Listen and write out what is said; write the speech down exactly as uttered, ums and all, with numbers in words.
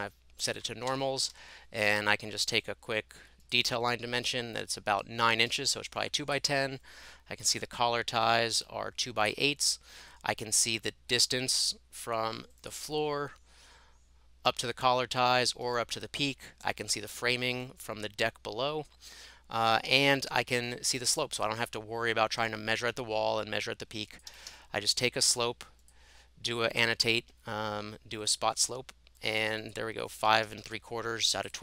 I've set it to normals, and I can just take a quick detail line dimension that's about nine inches, so it's probably two by ten. I can see the collar ties are two by eights. I can see the distance from the floor up to the collar ties or up to the peak. I can see the framing from the deck below, uh, and I can see the slope, so I don't have to worry about trying to measure at the wall and measure at the peak. I just take a slope, do a annotate, um, do a spot slope, and there we go, five and three quarters out of twelve.